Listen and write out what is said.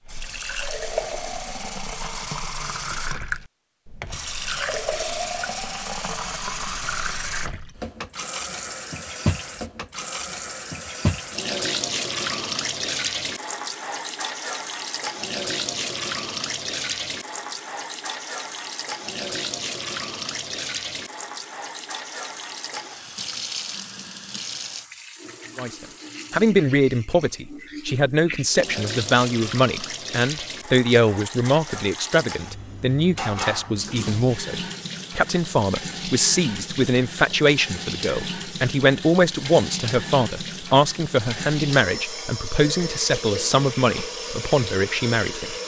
Writer. Having been reared in poverty, she had no conception of the value of money, and, though the Earl was remarkably extravagant, the new Countess was even more so. Captain Farmer was seized with an infatuation for the girl, and he went almost at once to her father, asking for her hand in marriage and proposing to settle a sum of money upon her if she married him.